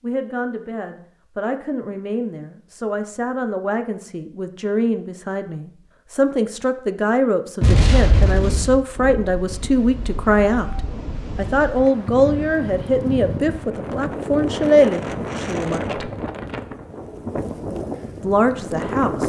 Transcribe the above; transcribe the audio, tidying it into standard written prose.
We had gone to bed, but I couldn't remain there, so I sat on the wagon seat with Jareen beside me. Something struck the guy ropes of the tent, and I was so frightened I was too weak to cry out. "I thought old Golier had hit me a biff with a blackthorn shillelagh," she remarked. Large as a house,